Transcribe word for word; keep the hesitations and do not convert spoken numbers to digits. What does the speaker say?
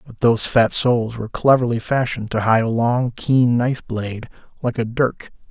but those fat soles were cleverly fashioned to hide a long, keen knife blade like a dirk